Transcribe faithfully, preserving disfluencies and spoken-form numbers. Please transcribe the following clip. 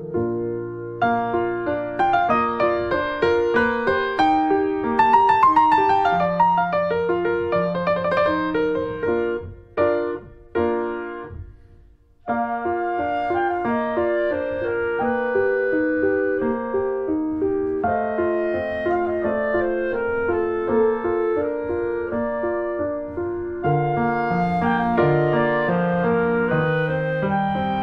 (no speech)